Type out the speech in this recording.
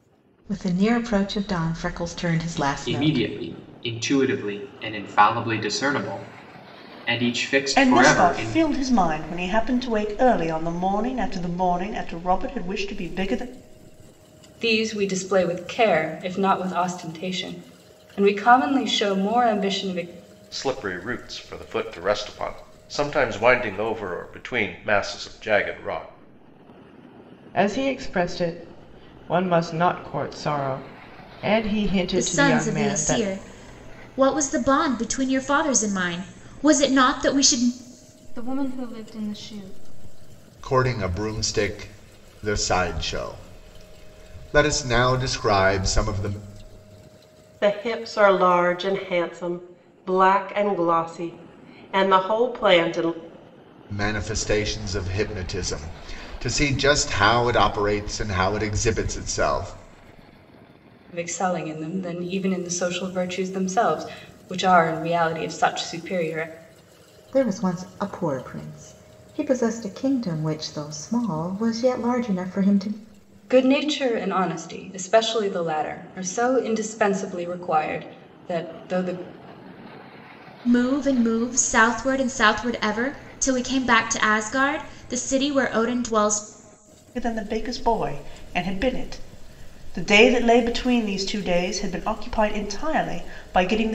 With the near approach of dawn, Freckles turned his last note. Immediately, intuitively, and infallibly discernible, and each fixed forever. And this thought filled his mind when he happened to wake early on the morning after Robert had wished to be bigger than... These we display with care, if not with ostentation, and we commonly show more ambition of... Slippery roots for the foot to rest upon, sometimes winding over or between masses of jagged rock. As he expressed it, one must not court sorrow, and he hinted to the young man that... What was the bond between your fathers and mine? Was it not that we should... The woman who lived in the shoe. Courting a broomstick, the sideshow. Let us now describe some of them. The hips are large and handsome, black and glossy, and the whole plant and... Manifestations of hypnotism, to see just how it operates and how it exhibits itself. Of excelling in them than even in the social virtues themselves, which are in reality of such superior... There was once a poor prince. He possessed a kingdom which, though small, was yet large enough for him to... Good nature and honesty, especially the latter, are so indispensably required that though the... Move and move, southward and southward ever, till we came back to Asgard, the city where Odin dwells... ...than the baker's boy, and had been it. The day that lay between these 2 days had been occupied entirely by getting